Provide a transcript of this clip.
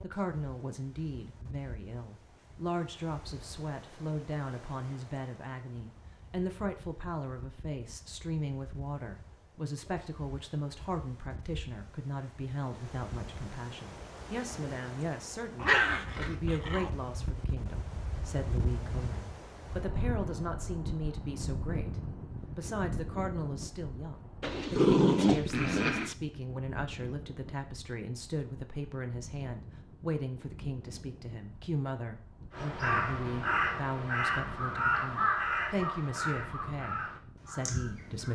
The cardinal was indeed very ill. Large drops of sweat flowed down upon his bed of agony, and the frightful pallor of a face streaming with water was a spectacle which the most hardened practitioner could not have beheld without much compassion. "Yes, madame, yes, certainly. It would be a great loss for the kingdom," said Louis coldly. "But the peril does not seem to me to be so great. Besides, the cardinal is still young." The king had scarcely ceased speaking when an usher lifted the tapestry and stood with a paper in his hand, waiting for the king to speak to him. "Cue mother," replied Louis, bowing respectfully to the king. "Thank you, Monsieur Fouquet," said he, dismissing